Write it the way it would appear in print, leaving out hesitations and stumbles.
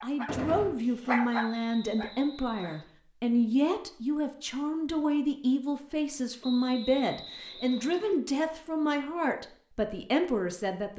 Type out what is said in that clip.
I drove you from my land and empire, and yet you have charmed away the evil faces from my bed, and driven death from my heart." But the emperor said that